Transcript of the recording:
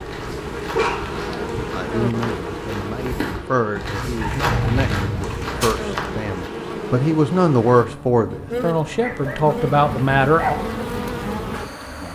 I do remember the maid preferred that he was not connected with the first family, but he was none the worse for this. Colonel Shepard talked about the matter